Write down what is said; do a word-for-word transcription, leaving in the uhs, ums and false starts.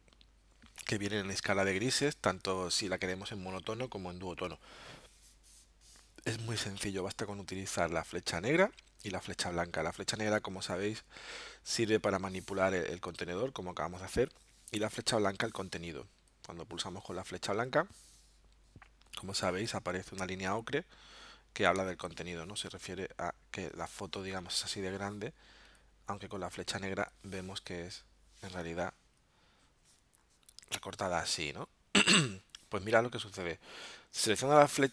que vienen en escala de grises, tanto si la queremos en monotono como en duotono. Es muy sencillo, basta con utilizar la flecha negra y la flecha blanca. La flecha negra, como sabéis, sirve para manipular el, el contenedor, como acabamos de hacer, y la flecha blanca el contenido. Cuando pulsamos con la flecha blanca, como sabéis, aparece una línea ocre que habla del contenido, ¿no? Se refiere a que la foto, digamos, es así de grande, aunque con la flecha negra vemos que es en realidad recortada así, ¿no? Pues mira lo que sucede. Selecciono la,